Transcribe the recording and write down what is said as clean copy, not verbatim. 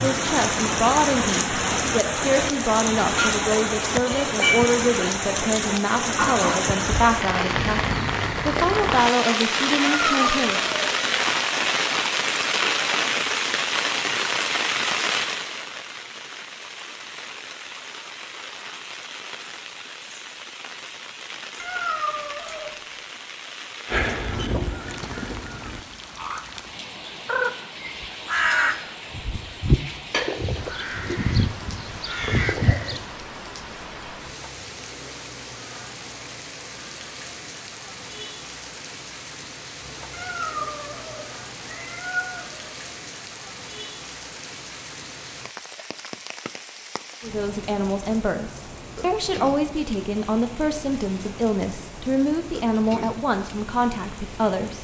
His chest was broad and deep, yet scarcely broad enough for the rows of service and order ribbons that plant a map of colors against the background of khaki. The final battle of the Sudanese campaign those of animals and birds. Care should always be taken on the first symptoms of illness to remove the animal at once from contact with others.